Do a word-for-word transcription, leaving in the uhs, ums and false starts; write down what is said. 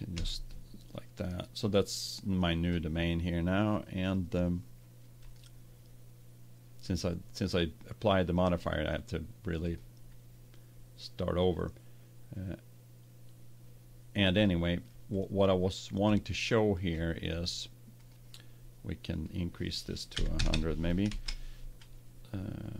And just like that. So that's my new domain here now, and um, since I since I applied the modifier, I have to really start over. Uh, and anyway, w what I was wanting to show here is we can increase this to one hundred maybe. Uh,